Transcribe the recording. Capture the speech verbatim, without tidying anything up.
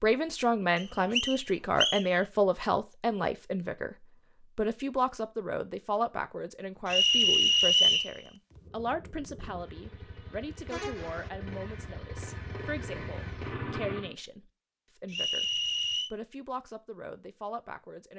Brave and strong men climb into a streetcar, and they are full of health and life and vigor. But a few blocks up the road, they fall out backwards and inquire feebly for a sanitarium. A large principality, ready to go to war at a moment's notice. For example, Carrie Nation and vigor. But a few blocks up the road, they fall out backwards and